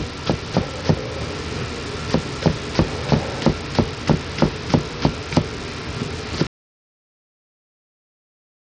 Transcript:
(no speech)